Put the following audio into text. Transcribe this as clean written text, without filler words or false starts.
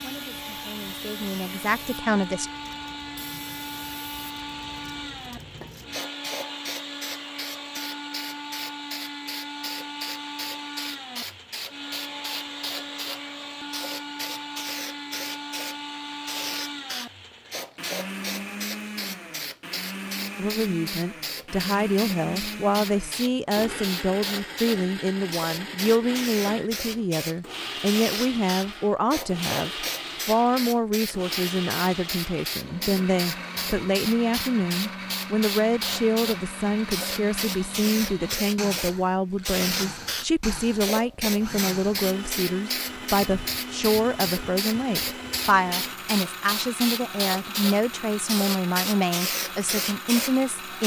One of his companions gave me an exact account of this. Of amusement to hide ill health, while they see us indulging freely in the one, yielding lightly to the other, and yet we have, or ought to have, far more resources in either temptation than they. But late in the afternoon, when the red shield of the sun could scarcely be seen through the tangle of the wildwood branches, she perceived a light coming from a little grove of cedars by the shore of a frozen lake. Fire, and its ashes into the air, no trace or memory might remain of such an infamous